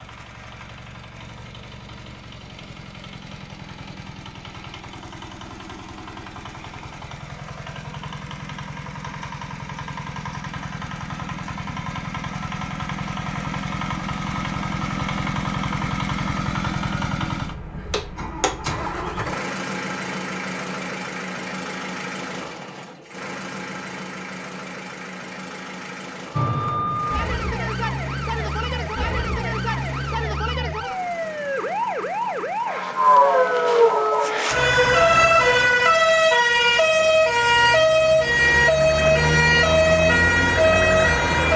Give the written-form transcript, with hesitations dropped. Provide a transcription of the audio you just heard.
(no speech)